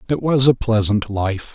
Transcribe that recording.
It was a pleasant life.